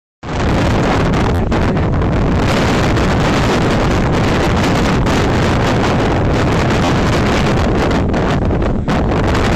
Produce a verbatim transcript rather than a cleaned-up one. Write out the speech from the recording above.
(no speech)